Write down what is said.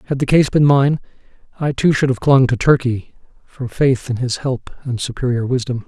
Had the case been mine, I too should have clung to Turkey for faith in his help and superior wisdom.